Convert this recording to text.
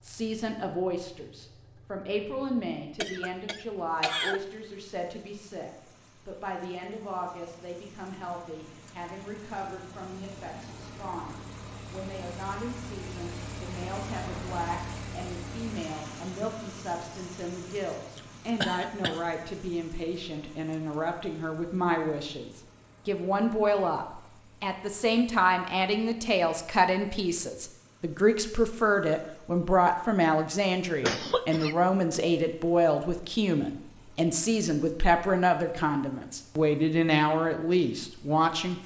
season of oysters. From April and May to the end of July, oysters are said to be sick, but by the end of August they become healthy, having recovered from the effects of spawning. When they are not in season, the males have a black and the female a milky substance in the gills. And I've no right to be impatient and interrupting her with my wishes. Give one boil up, at the same time adding the tails cut in pieces. The Greeks preferred it when brought from Alexandria, and the Romans ate it boiled with cumin and seasoned with pepper and other condiments. Waited an hour at least, watching